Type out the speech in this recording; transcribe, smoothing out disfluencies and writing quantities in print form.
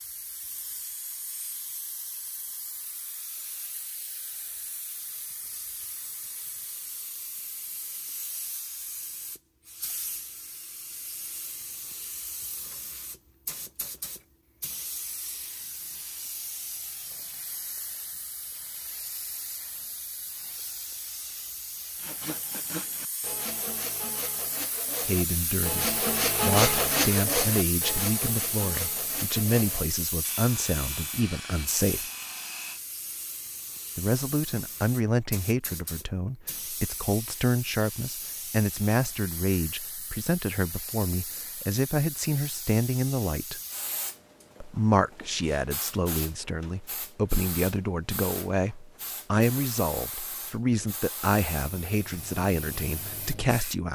Paid and dirty. Rot, damp, and age had weakened the flooring, which in many places was unsound and even unsafe. The resolute and unrelenting hatred of her tone, its cold stern sharpness, and its mastered rage presented her before me as if I had seen her standing in the light. "Mark," she added slowly and sternly, opening the other door to go away, "I am resolved, for reasons that I have and hatreds that I entertain, to cast you out.